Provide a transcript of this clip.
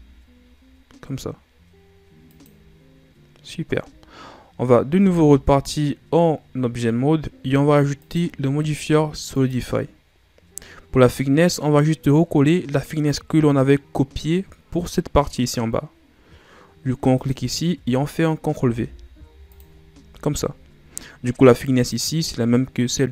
Comme ça. Super. On va de nouveau repartir en Object Mode et on va ajouter le modifier Solidify. Pour la thickness, on va juste recoller la thickness que l'on avait copiée pour cette partie ici en bas. Du coup, on clique ici et on fait un CTRL V. Comme ça. Du coup, la thickness ici, c'est la même que celle